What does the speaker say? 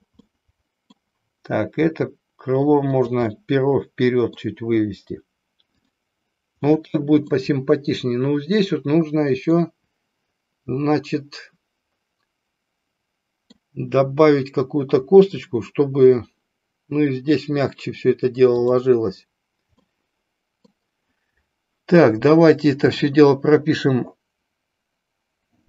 Так, это крыло можно перо вперед чуть вывести. Ну, вот так будет посимпатичнее. Но здесь вот нужно еще, значит, добавить какую-то косточку, чтобы, ну и здесь мягче все это дело ложилось. Так, давайте это все дело пропишем